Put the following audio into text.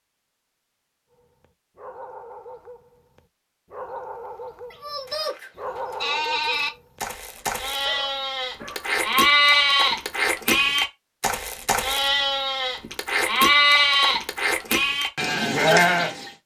(no speech)